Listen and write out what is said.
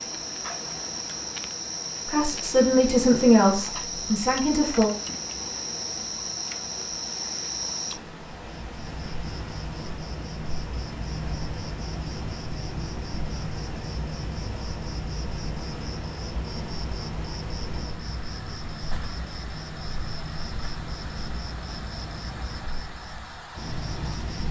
passed suddenly to something else, and sank into thought.